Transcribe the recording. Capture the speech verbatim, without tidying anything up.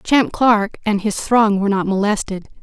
Champ Clark and his throng were not molested.